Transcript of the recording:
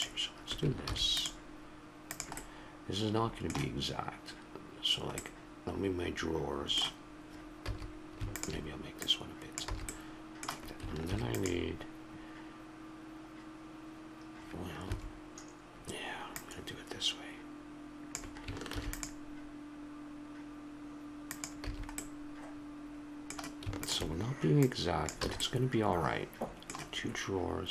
So let's do this. This is not going to be exact. So like, let me make my drawers. Maybe I'll make this one a bit. Like that. And then I need, well, yeah, I'm going to do it this way. So we're not being exact, but it's going to be all right. 2 drawers.